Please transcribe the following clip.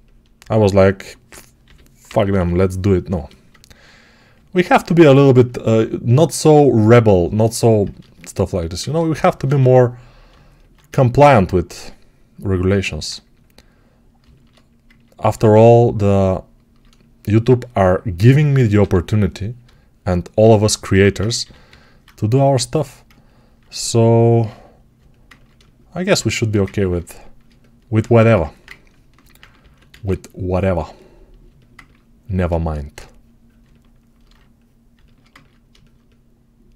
I was like, fuck them, let's do it. No. We have to be a little bit not so rebel, not so stuff like this. You know, we have to be more compliant with regulations. After all, the YouTube are giving me the opportunity, and all of us creators, to do our stuff. So I guess we should be okay with whatever. With whatever. Never mind.